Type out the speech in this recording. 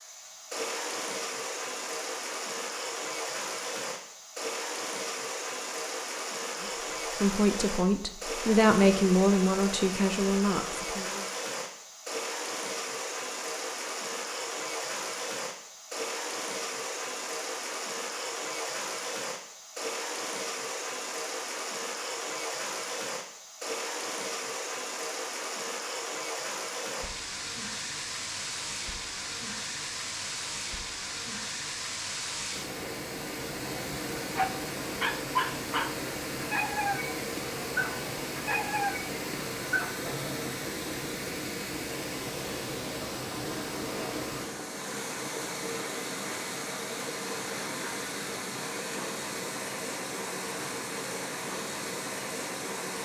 From point to point, without making more than 1 or 2 casual remarks.